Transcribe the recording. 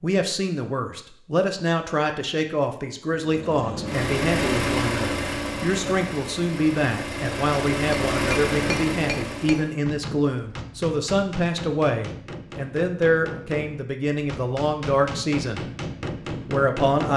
We have seen the worst. Let us now try to shake off these grisly thoughts and be happy with one another. Your strength will soon be back, and while we have one another, we can be happy, even in this gloom. So the sun passed away, and then there came the beginning of the long dark season. Whereupon